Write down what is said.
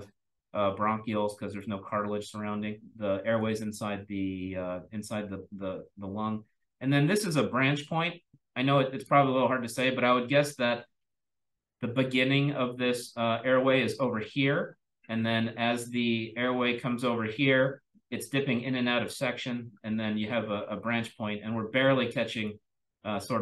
bronchioles because there's no cartilage surrounding the airways inside the lung. And then this is a branch point. I know it's probably a little hard to say, but I would guess that the beginning of this airway is over here. And then as the airway comes over here, it's dipping in and out of section. And then you have a branch point, and we're barely catching sort of